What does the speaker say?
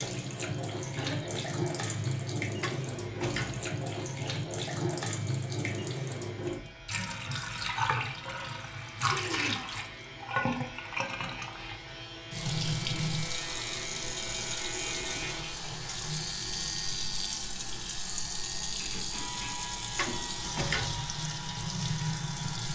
(no speech)